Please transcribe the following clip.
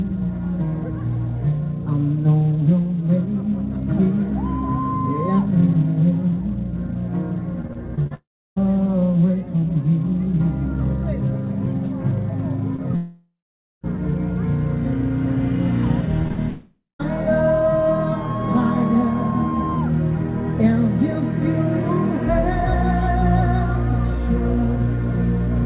(no speech)